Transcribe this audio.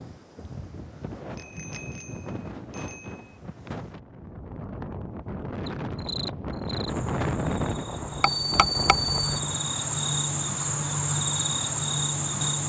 (no speech)